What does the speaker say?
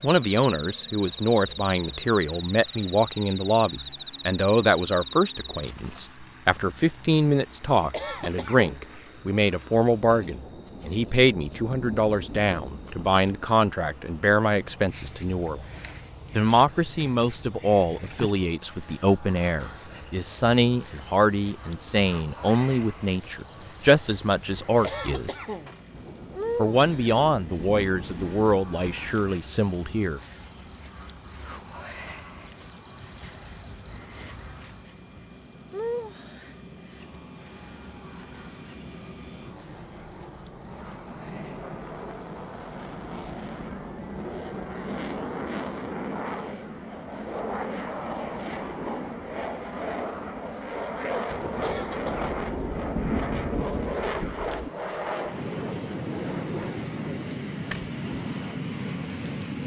One of the owners, who was north buying material, met me walking in the lobby, and though that was our first acquaintance, after 15 minutes talk and a drink, we made a formal bargain, and he paid me $200 down to bind a contract and bear my expenses to New Orleans. Democracy most of all affiliates with the open air, is sunny and hearty and sane only with nature, just as much as art is. For one beyond the warriors of the world lies surely symboled here.